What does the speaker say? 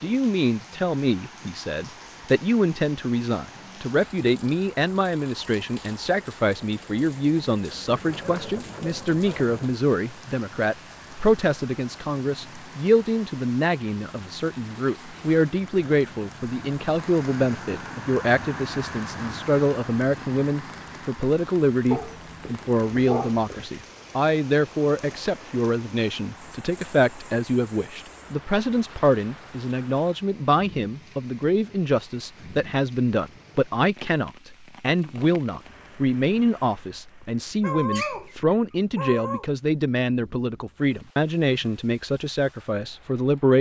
"Do you mean to tell me," he said, "that you intend to resign, to repudiate me and my administration, and sacrifice me for your views on this suffrage question?" Mr. Meeker of Missouri, Democrat, protested against Congress yielding to the nagging of a certain group. "We are deeply grateful for the incalculable benefit of your active assistance in the struggle of American women for political liberty and for a real democracy. I, therefore, accept your resignation, to take effect as you have wished. The President's pardon is an acknowledgment by him of the grave injustice that has been done. But I cannot, and will not, remain in office and see women thrown into jail because they demand their political freedom. Imagination to make such a sacrifice for the liberation